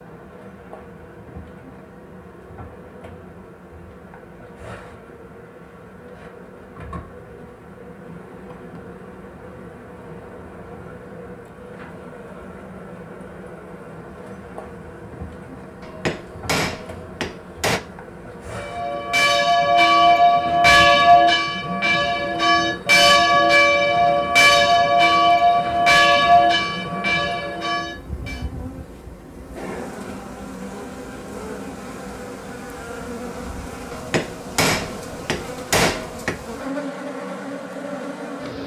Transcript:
(no speech)